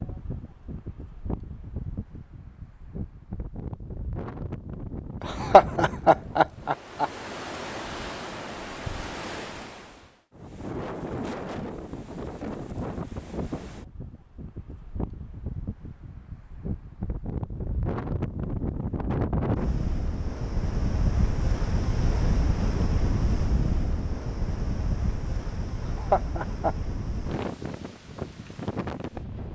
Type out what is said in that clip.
(no speech)